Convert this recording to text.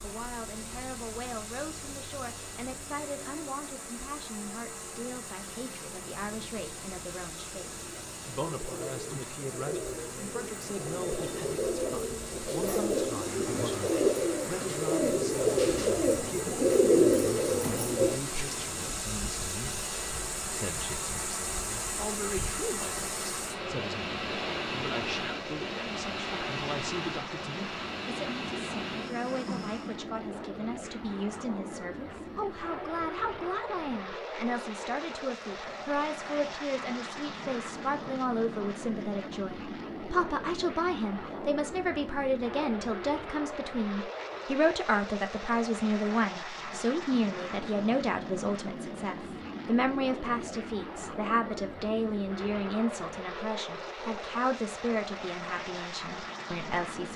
A wild and terrible wail rose from the shore and excited unwanted compassion in hearts steeled by hatred of the Irish race and of their own faith. Bonaparte asked him if he had read it, and Frederick said no, he hadn't at the time. Once on his time, he was ready. That was not the same as said Shakespeare. All very true, my friends, said his mother. But I shan't believe any such thing until I see the Dr. King. Is it necessary to throw away the life which God has given us to be used in his service? Oh, how glad I am! And Elsie started to her feet, her eyes full of tears and her sweet face sparkling all over with sympathetic joy. Papa, I shall buy him. They must never be parted again till death comes between. He wrote to Arthur that the prize was nearly won, so nearly that he had no doubt of his ultimate success. The memory of past defeats, the habit of daily enduring insult and oppression, had cowed the spirit of the unhappy nation. Elsie